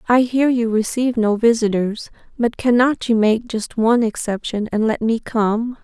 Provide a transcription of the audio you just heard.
I hear you receive no visitors, but cannot you make just one exception and let me come?